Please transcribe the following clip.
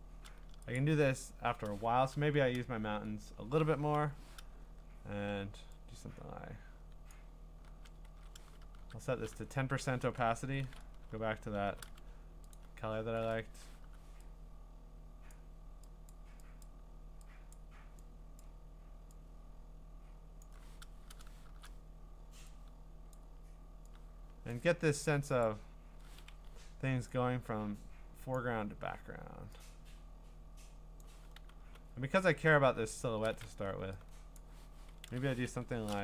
I can do this after a while, so maybe I use my mountains a little bit more and do something I'll set this to 10% opacity. Go back to that color that I liked. And get this sense of things going from foreground to background. And because I care about this silhouette to start with, maybe I do something like